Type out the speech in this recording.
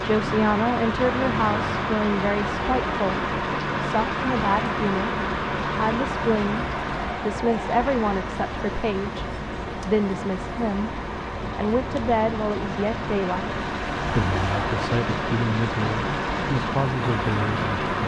Josiana entered her house feeling very spiteful, sucked in a bad humor, had the spleen, dismissed everyone except for Paige, then dismissed him, and went to bed while it was yet daylight. The man, at the sight of Peter Midway, was positively